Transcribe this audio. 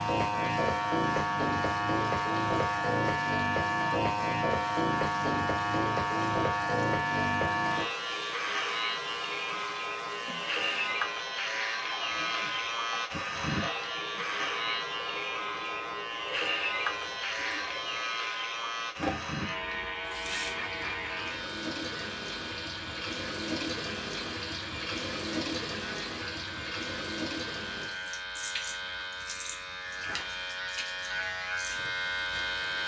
(no speech)